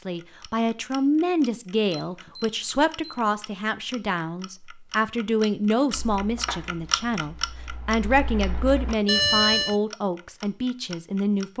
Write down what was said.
by a tremendous gale which swept across the Hampshire Downs, after doing no small mischief in the Channel, and wrecking a good many fine old oaks and beeches in the New Forest.